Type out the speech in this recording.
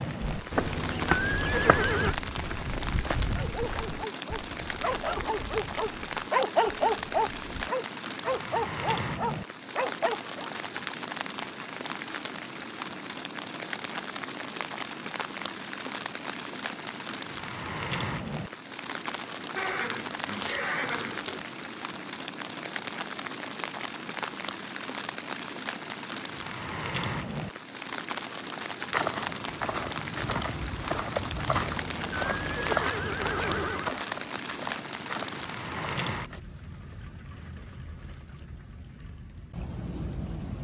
(no speech)